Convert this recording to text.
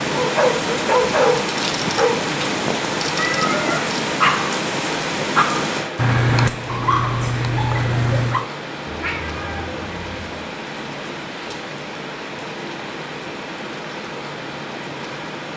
(no speech)